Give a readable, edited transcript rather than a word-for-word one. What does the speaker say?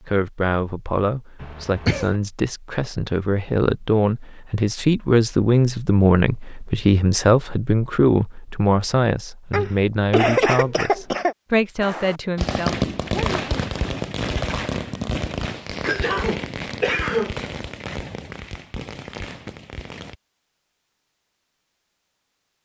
curved brow of Apollo was like the sun's disk crescent over a hill at dawn, and his feet were as the wings of the morning, but he himself had been cruel to Morasias and had made Niobe childless. Drakestail said to himself,